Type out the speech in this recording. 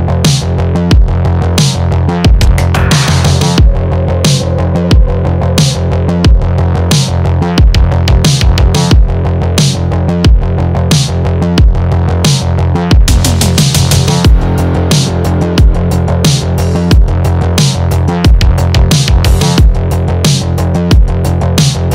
(no speech)